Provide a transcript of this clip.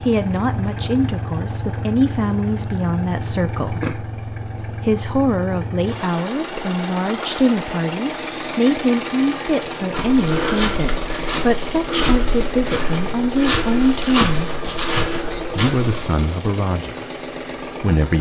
He had not much intercourse with any families beyond that circle. His horror of late hours and large dinner parties made him unfit for any acquaintance but such as would visit him on his own terms. You are the son of a Rajah. Whenever